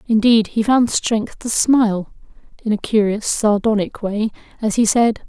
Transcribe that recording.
Indeed, he found strength to smile, in a curious, sardonic way, as he said,